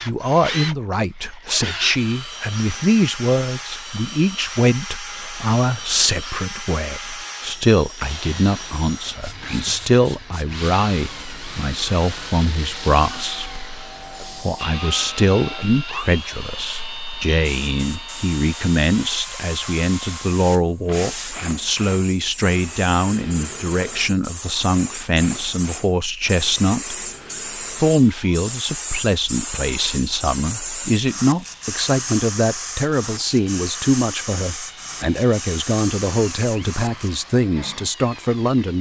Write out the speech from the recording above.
"You are in the right," said she, and with these words we each went our separate way. Still I did not answer, and still I writhed myself from his grasp, for I was still incredulous. "Jane," he recommenced, as we entered the laurel walk and slowly strayed down in the direction of the sunk fence and the horse-chestnut, "Thornfield is a pleasant place in summer, is it not?" Excitement of that terrible scene was too much for her, and Eric has gone to the hotel to pack his things to start for London